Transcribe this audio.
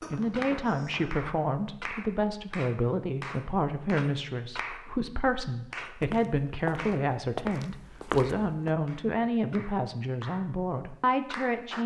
In the daytime she performed, to the best of her ability, the part of her mistress, whose person, it had been carefully ascertained, was unknown to any of the passengers on board. Side turret